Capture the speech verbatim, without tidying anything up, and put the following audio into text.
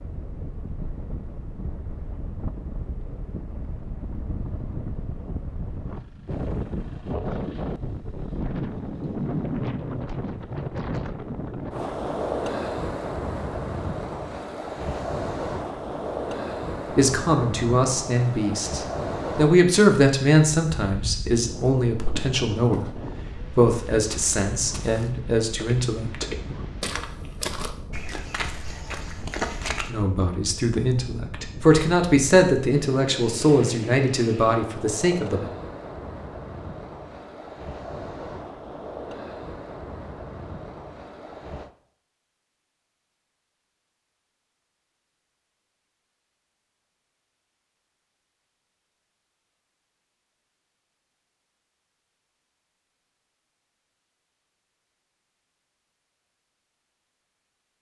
is common to us and beasts, that we observe that man sometimes is only a potential knower, both as to sense and as to intellect. No bodies through the intellect. For it cannot be said that the intellectual soul is united to the body for the sake of the body.